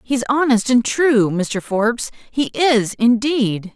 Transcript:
He's honest and true, Mr. Forbes. He is, indeed.